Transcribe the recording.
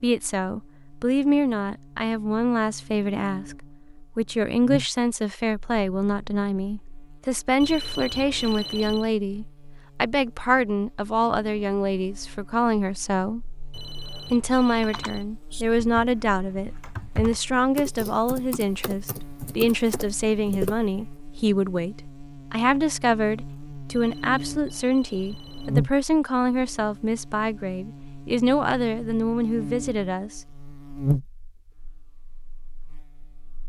Be it so. Believe me or not, I have one last favor to ask, which your English sense of fair play will not deny me. Suspend your flirtation with the young lady. I beg pardon of all other young ladies for calling her so. Until my return, there was not a doubt of it. In the strongest of all his interests, the interest of saving his money, he would wait. I have discovered, to an absolute certainty, that the person calling herself Miss Bygrave is no other than the woman who visited us